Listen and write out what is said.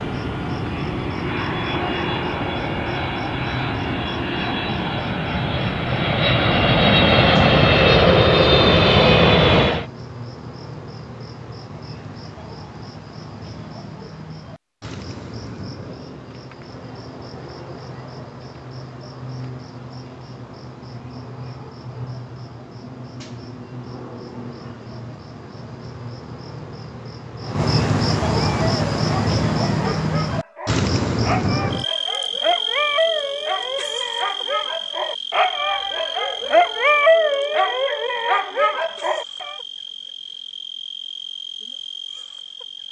(no speech)